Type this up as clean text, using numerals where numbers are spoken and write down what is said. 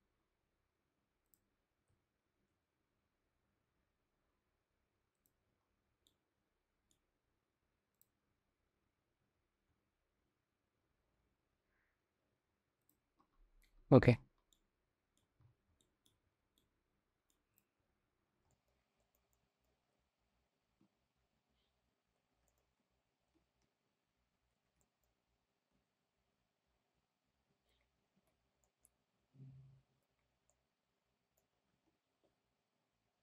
Okay.